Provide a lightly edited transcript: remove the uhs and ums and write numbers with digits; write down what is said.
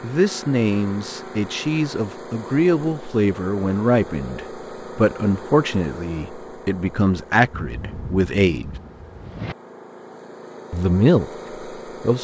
This names a cheese of agreeable flavor when ripened, but unfortunately it becomes acrid with age. The milk of